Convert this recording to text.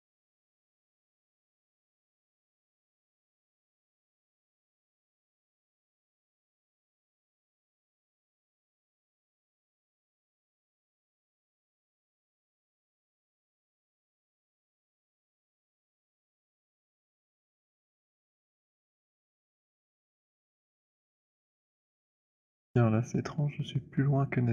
Tiens, là, c'est étrange, je suis plus loin que